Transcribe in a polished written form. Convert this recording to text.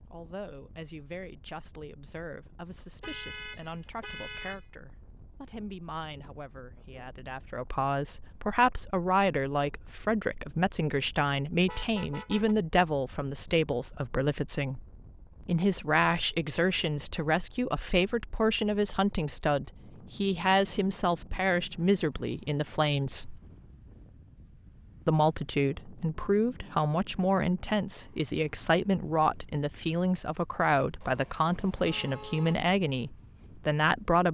although, as you very justly observe, of a suspicious and untractable character. Let him be mine, however," he added after a pause. "Perhaps a rider like Frederick of Metzengerstein may tame even the devil from the stables of Berlifitzing. In his rash exertions to rescue a favourite portion of his hunting stud, he has himself perished miserably in the flames." The multitude, and proved how much more intense is the excitement wrought in the feelings of a crowd by the contemplation of human agony than that brought